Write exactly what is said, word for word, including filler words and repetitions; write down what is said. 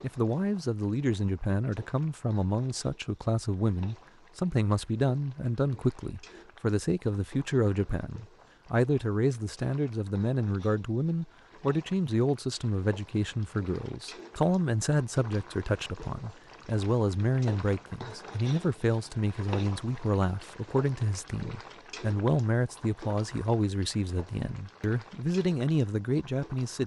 If the wives of the leaders in Japan are to come from among such a class of women, something must be done, and done quickly, for the sake of the future of Japan, either to raise the standards of the men in regard to women, or to change the old system of education for girls. Solemn and sad subjects are touched upon, as well as merry and bright things, and he never fails to make his audience weep or laugh, according to his theme, and well merits the applause he always receives at the end. Visiting any of the great Japanese cities